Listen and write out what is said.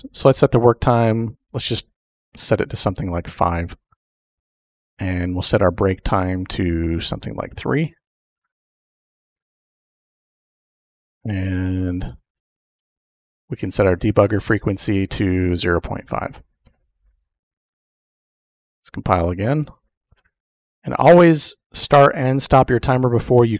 So let's set the work time. Let's just set it to something like 5. And we'll set our break time to something like 3. And we can set our debugger frequency to 0.5. Let's compile again. And always start and stop your timer before you